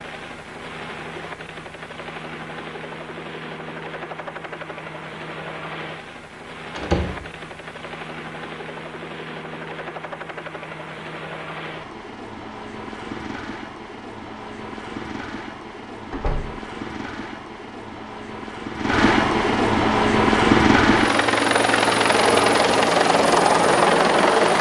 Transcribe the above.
(no speech)